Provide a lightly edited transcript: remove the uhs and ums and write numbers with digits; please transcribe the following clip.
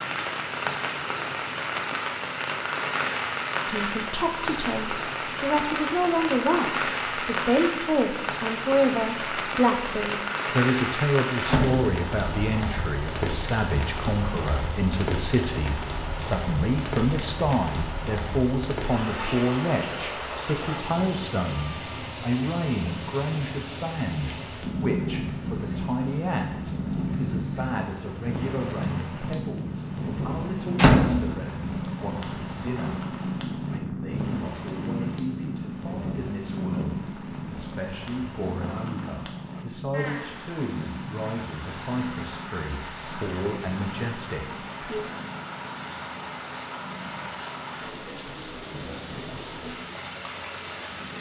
came from top to toe, so that he was no longer white, but thenceforth and forever Blackbeard. There is a terrible story about the entry of this savage conqueror into the city. Suddenly, from the sky, there falls upon the poor wretch, thick as hailstones, a rain of grains of sand, which, for the tiny ant, is as bad as a regular rain of pebbles. Our little master then wants his dinner, a thing not always easy to find in this world, especially for an ogre, beside which too rises a cypress tree, tall and majestic.